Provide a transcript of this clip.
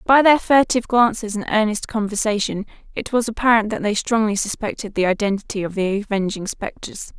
By their furtive glances and earnest conversation, it was apparent that they strongly suspected the identity of the avenging spectres.